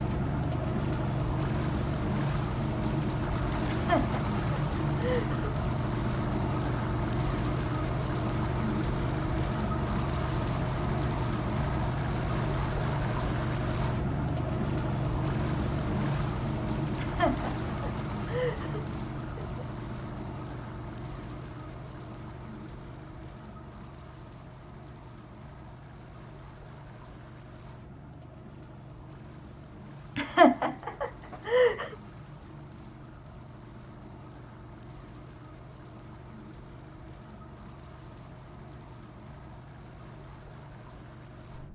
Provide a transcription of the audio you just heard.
(no speech)